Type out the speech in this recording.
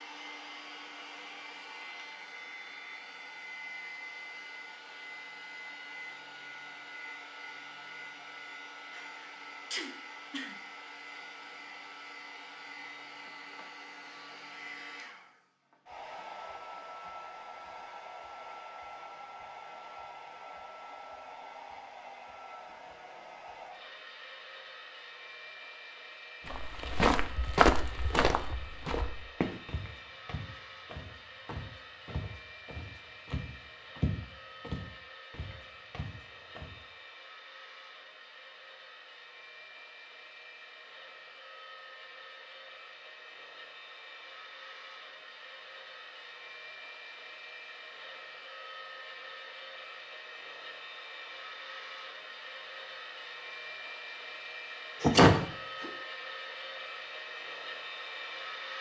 (no speech)